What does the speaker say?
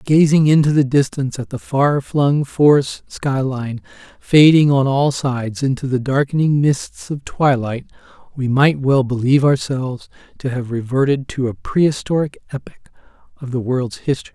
gazing into the distance at the far-flung forest skyline, fading on all sides into the darkening mists of twilight, we might well believe ourselves to have reverted to a prehistoric epoch of the world's history.